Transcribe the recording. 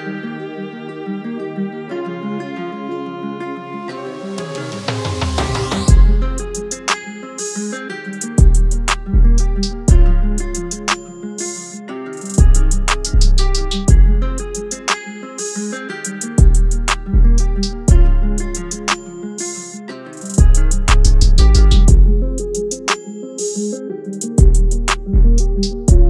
(no speech)